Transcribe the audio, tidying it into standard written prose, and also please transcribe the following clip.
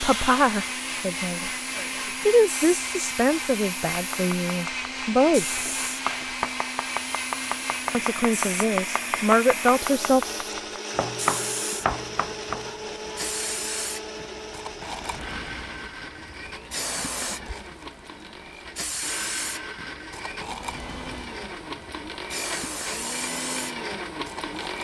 Papa, said Maggie. It is this suspense that is bad for you. Both. As a consequence of this, Margaret felt herself